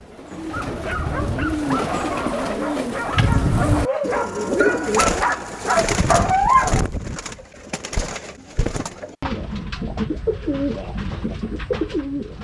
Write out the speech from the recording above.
(no speech)